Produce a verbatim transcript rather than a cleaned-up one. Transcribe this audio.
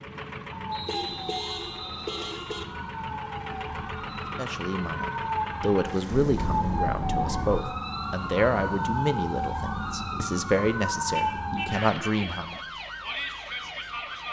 Especially mine, though it was really common ground to us both, and there I would do many little things. This is very necessary. You cannot dream how much.